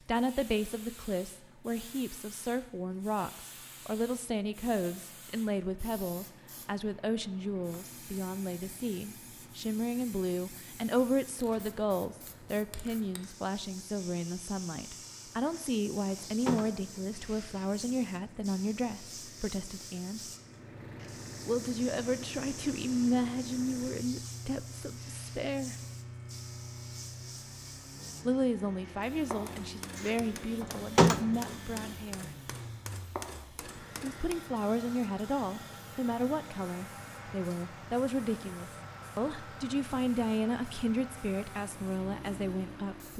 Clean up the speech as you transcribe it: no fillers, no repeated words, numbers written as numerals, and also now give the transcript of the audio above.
Down at the base of the cliffs were heaps of surf-worn rocks, or little sandy coves inlaid with pebbles, as with ocean jewels. Beyond lay the sea, shimmering in blue, and over it soared the gulls, their pinions flashing silver in the sunlight. "I don't see why it's any more ridiculous to wear flowers on your hat than on your dress," protested Anne. "Well, did you ever try to imagine you were in the depths of despair?" "Lily is only 5 years old, and she's very beautiful and has nut brown hair." "Who's putting flowers on your hat at all, no matter what color they were? That was ridiculous." "Well, did you find Diana a kindred spirit?" asked Marilla as they went up